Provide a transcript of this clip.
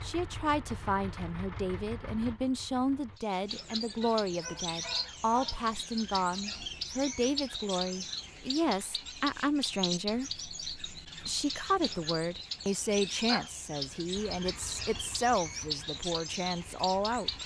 She had tried to find him, her David, and had been shown the dead and the glory of the dead, all past and gone, her David's glory. Yes, I'm a stranger. She caught at the word. They say chance, says he, and itself is the poor chance all out.